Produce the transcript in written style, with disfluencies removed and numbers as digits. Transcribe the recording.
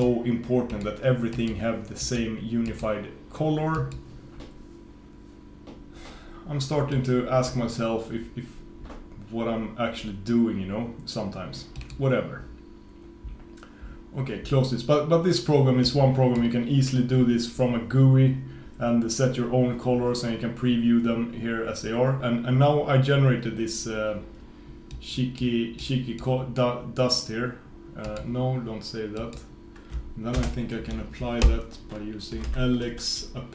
so important that everything have the same unified color. I'm starting to ask myself if what I'm actually doing, you know, sometimes. Whatever. Okay, close this. But this program is one program. You can easily do this from a GUI and set your own colors, and you can preview them here as they are. And now I generated this cheeky dust here. No, don't say that. And then I think I can apply that by using LX